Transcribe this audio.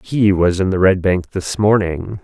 He was in the Red Bank this morning.